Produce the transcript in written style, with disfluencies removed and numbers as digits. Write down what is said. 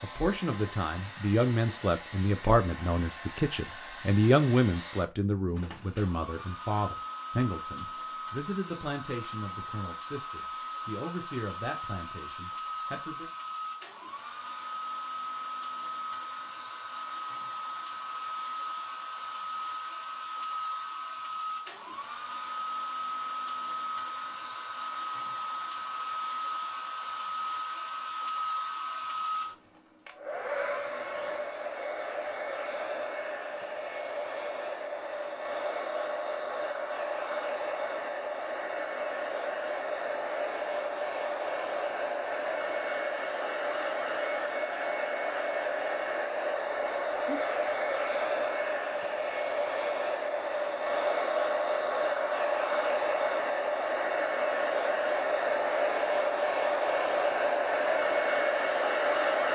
A portion of the time, the young men slept in the apartment known as the kitchen, and the young women slept in the room with their mother and father. Pendleton visited the plantation of the colonel's sister. The overseer of that plantation had forbidden.